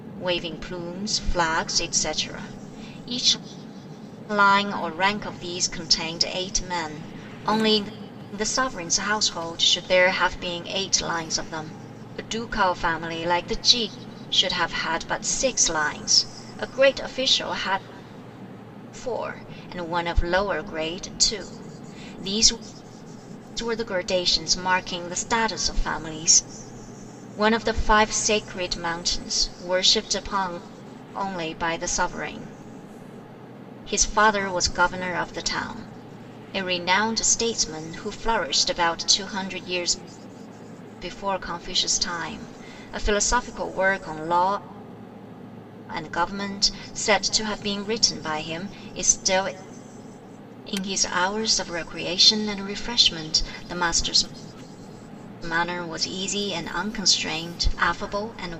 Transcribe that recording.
waving plumes, flags, etc. Each line or rank of these contained 8 men. Only in the sovereign's household should there have been 8 lines of them. A ducal family like the Ji should have had but 6 lines. A great official had 4, and one of lower grade 2. These were the gradations marking the status of families. One of the 5 sacred mountains, worshipped upon only by the sovereign. His father was governor of the town, a renowned statesman who flourished about 200 years before Confucius' time. A philosophical work on law and government, said to have been written by him, is still in his hours of recreation and refreshment. The master's manner was easy and unconstrained, affable and